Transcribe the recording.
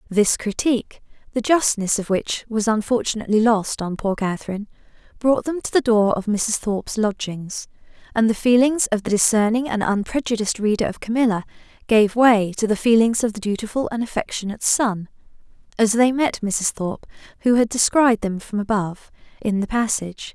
This critique, the justness of which was unfortunately lost on poor Catherine, brought them to the door of Mrs. Thorpe's lodgings, and the feelings of the discerning and unprejudiced reader of Camilla gave way to the feelings of the dutiful and affectionate son, as they met Mrs. Thorpe, who had descried them from above, in the passage,